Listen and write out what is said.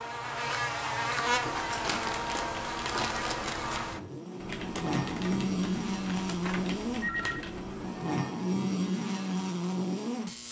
(no speech)